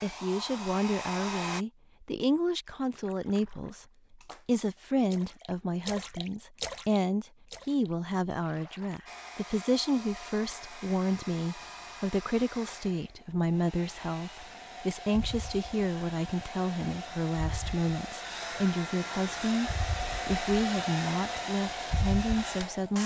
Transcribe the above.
If you should wander our way, the English consul at Naples is a friend of my husband's, and he will have our address. The physician who first warned me of the critical state of my mother's health is anxious to hear what I can tell him of her last moments. And your good husband, if we had not left London so suddenly?